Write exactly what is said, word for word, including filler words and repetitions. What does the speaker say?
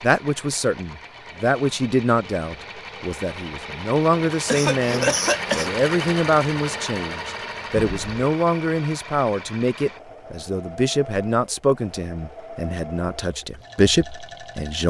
That which was certain, that which he did not doubt, was that he was no longer the same man, that everything about him was changed, that it was no longer in his power to make it as though the bishop had not spoken to him and had not touched him. Bishop and Jean